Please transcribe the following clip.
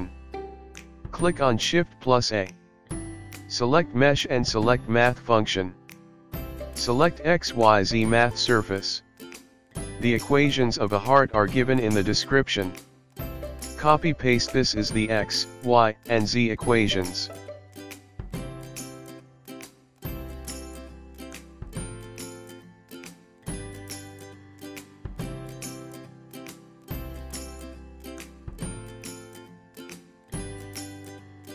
Click on Shift+A. Select Mesh and select Math function. Select XYZ Math surface. The equations of a heart are given in the description. Copy-paste this is the X, Y, and Z equations.